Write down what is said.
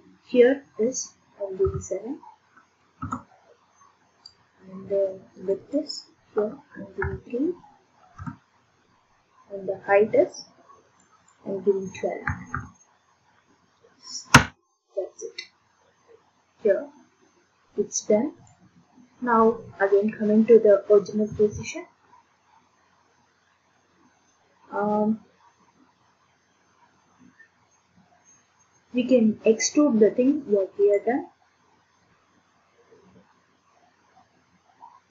here is LDV7, and width is here LDV3, and the height is LDV12. That's it. Here it's done. Now again coming to the original position. We can extrude the thing what we have done.